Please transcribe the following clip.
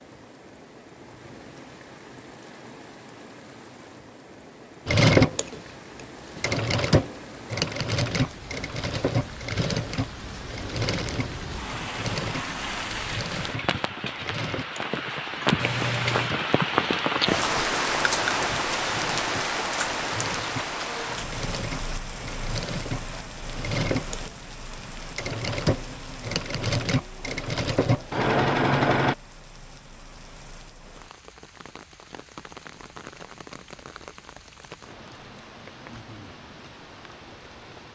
(no speech)